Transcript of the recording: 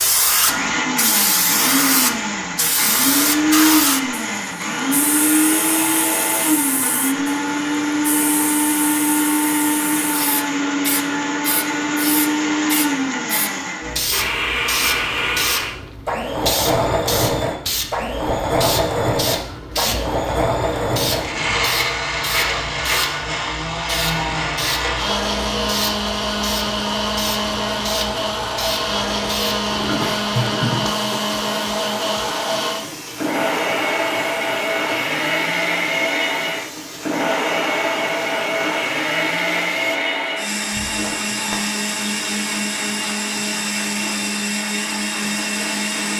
(no speech)